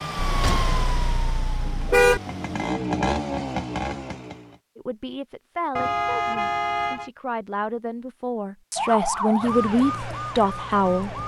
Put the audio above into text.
It would be if it fell and killed me. And she cried louder than before. Stressed when he would weep, doth howl.